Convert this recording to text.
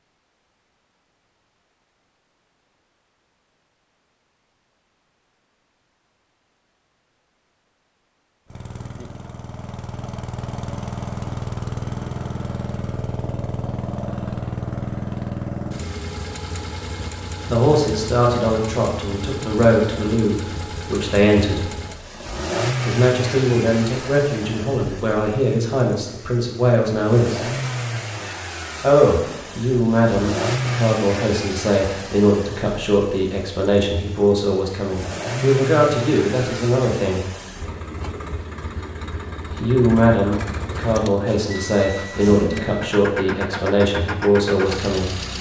The horses started on a trot and took the road to the Louvre, which they entered. His Majesty will then take refuge in Holland, where I hear His Highness the Prince of Wales now is. Oh, you, madam, the Cardinal hastened to say, in order to cut short the explanation he foresaw was coming. With regard to you, that is another thing. You, madam, the Cardinal hastened to say, in order to cut short the explanation he foresaw was coming.